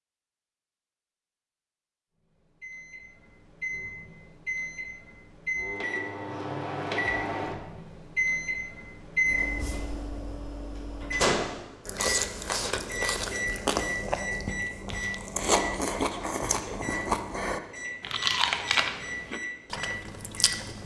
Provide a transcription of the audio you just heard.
(no speech)